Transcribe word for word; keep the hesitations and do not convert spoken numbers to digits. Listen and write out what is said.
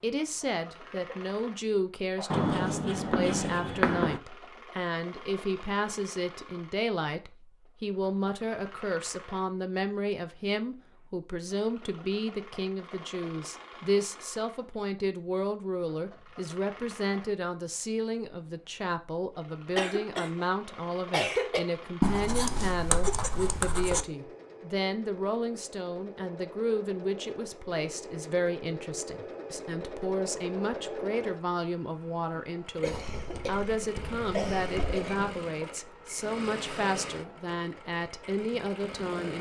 It is said that no Jew cares to pass this place after night, and if he passes it in daylight, he will mutter a curse upon the memory of him who presumed to be the King of the Jews. This self-appointed world ruler is represented on the ceiling of the chapel of a building on Mount Olivet in a companion panel with the deity. Then the rolling stone and the groove in which it was placed is very interesting, and pours a much greater volume of water into it. How does it come that it evaporates so much faster than at any other time in